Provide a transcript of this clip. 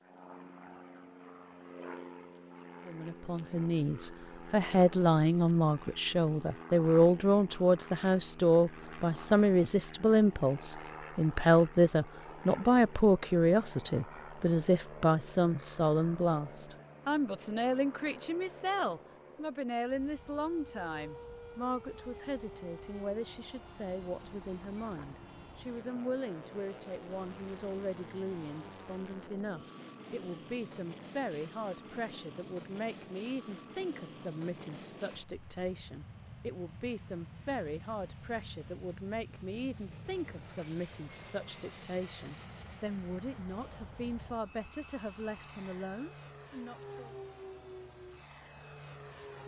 Woman upon her knees, her head lying on Margaret's shoulder. They were all drawn towards the house door by some irresistible impulse, impelled thither not by a poor curiosity, but as if by some solemn blast. "I'm but an ailing creature myself, and I've been ailing this long time." Margaret was hesitating whether she should say what was in her mind. She was unwilling to irritate one who was already gloomy and despondent enough. It would be some very hard pressure that would make me even think of submitting to such dictation. It would be some very hard pressure that would make me even think of submitting to such dictation. Then would it not have been far better to have left him alone?